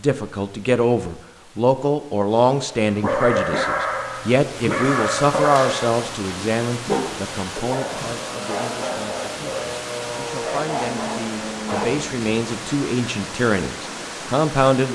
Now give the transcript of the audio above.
difficult to get over local or long-standing prejudices. Yet, if we will suffer ourselves to examine the component parts of the English Constitution, we shall find them to be the base remains of two ancient tyrannies, compounded